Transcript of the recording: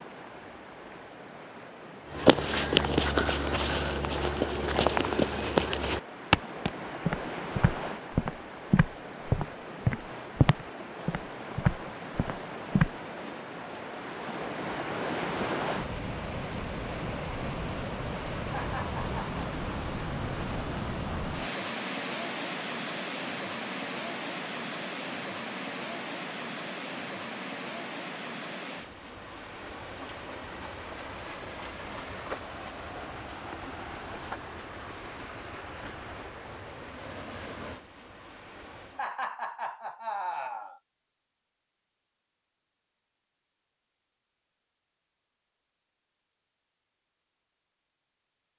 (no speech)